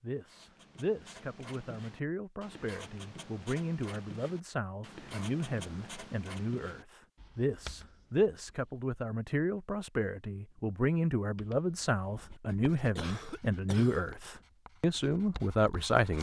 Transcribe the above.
This, coupled with our material prosperity, will bring into our beloved South a new heaven and a new earth. This, coupled with our material prosperity, will bring into our beloved South a new heaven and a new earth. I assume, without reciting